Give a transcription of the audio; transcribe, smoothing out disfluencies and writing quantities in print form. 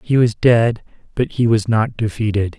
He was dead, but he was not defeated.